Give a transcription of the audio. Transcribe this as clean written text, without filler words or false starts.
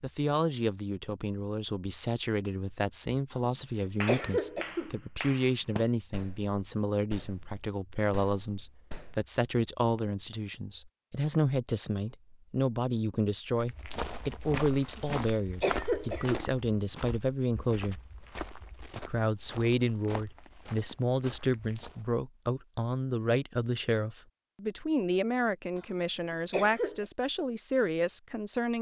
The theology of the utopian rulers will be saturated with that same philosophy of uniqueness, the repudiation of anything beyond similarities and practical parallelisms, that saturates all their institutions. It has no head to smite, no body you can destroy. It overleaps all barriers. It breaks out in despite of every enclosure. The crowd swayed and roared, and a small disturbance broke out on the right of the sheriff. Between the American commissioners waxed especially serious concerning